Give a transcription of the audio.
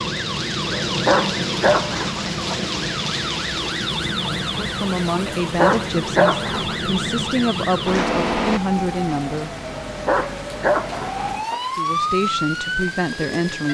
From among a band of gypsies, consisting of upwards of 300 in number, who were stationed to prevent their entering